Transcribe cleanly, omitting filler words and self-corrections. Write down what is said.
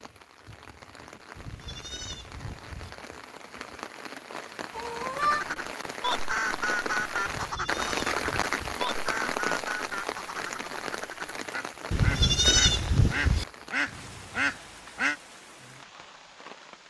(no speech)